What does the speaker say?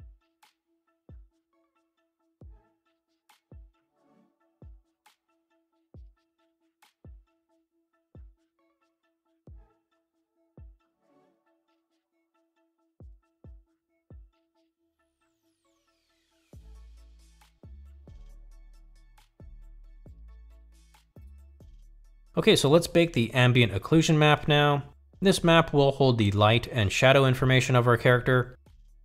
Okay, so let's bake the ambient occlusion map now. This map will hold the light and shadow information of our character.